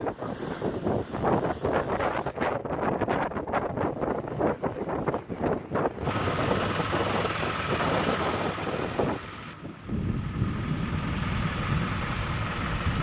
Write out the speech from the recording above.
(no speech)